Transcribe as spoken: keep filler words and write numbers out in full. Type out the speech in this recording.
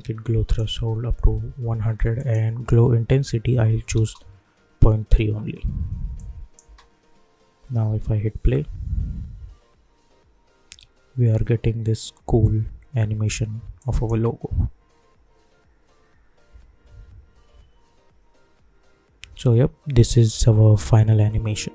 glow threshold up to one hundred, and glow intensity I'll choose zero point three only. Now if I hit play, we are getting this cool animation of our logo. So yep, this is our final animation.